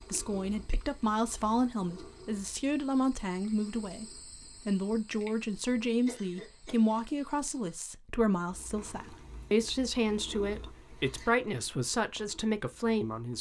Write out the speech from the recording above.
Gascoigne had picked up Miles' fallen helmet as the Sieur de la Montagne moved away, and Lord George and Sir James Lee came walking across the lists to where Miles still sat. He raised his hands to it. Its brightness was such as to make a flame on his